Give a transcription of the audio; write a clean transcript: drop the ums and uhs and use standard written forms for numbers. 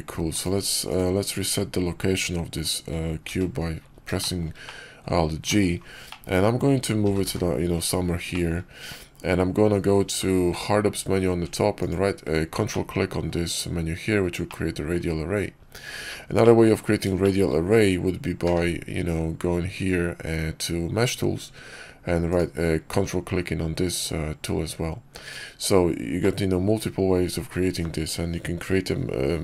Cool. So let's reset the location of this cube by pressing Alt G, and I'm going to move it to the, somewhere here, and I'm gonna go to hard ops menu on the top and control click on this menu here, which will create a radial array. Another way of creating radial array would be by going here to mesh tools and control clicking on this tool as well. So you got multiple ways of creating this, and you can create them